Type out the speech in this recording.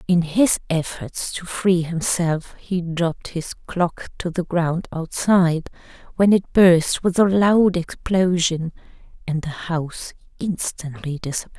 In his efforts to free himself, he dropped his clock to the ground outside, when it burst with a loud explosion, and the house instantly disappeared.